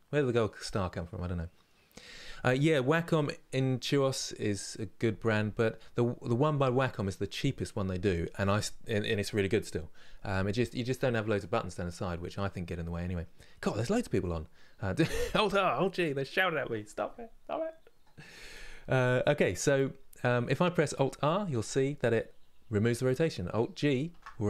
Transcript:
Where did the gold star come from? I don't know. Yeah, Wacom Intuos is a good brand, but the one by Wacom is the cheapest one they do, and it's really good still. You just don't have loads of buttons down the side, which I think get in the way anyway. God, there's loads of people on. Oh gee, they're shouting at me. Stop it, stop it. Okay, so if I press Alt-R, you'll see that it removes the rotation. Alt-G will